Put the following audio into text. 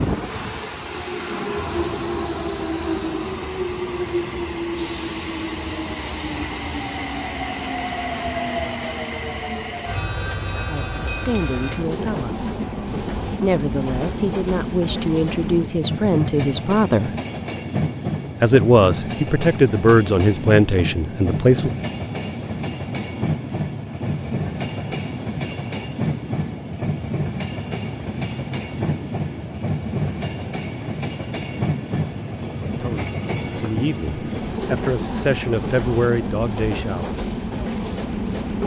Standing to Otawa. Nevertheless, he did not wish to introduce his friend to his father. As it was, he protected the birds on his plantation, and the place was... in the evening, after a succession of February dog day showers.